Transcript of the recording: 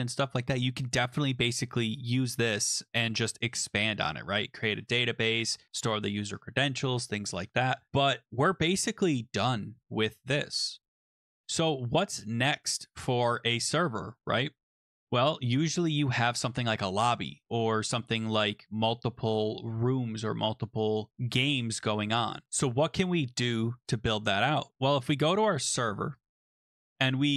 and stuff like that, you can definitely basically use this and just expand on it, right? Create a database, store the user credentials, things like that. But we're basically done with this. So what's next for a server, right? Well, usually you have something like a lobby or something like multiple rooms or multiple games going on. So what can we do to build that out? Well, if we go to our server and we